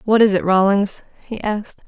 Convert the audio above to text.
"What is it, Rawlings?" he asked.